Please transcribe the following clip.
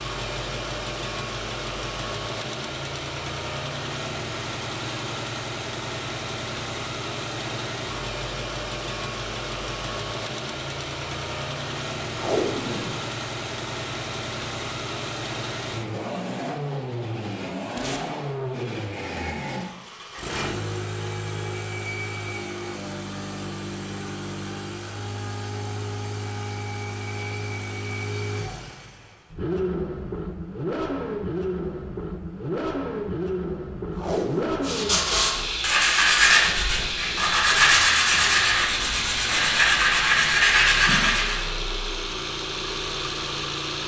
(no speech)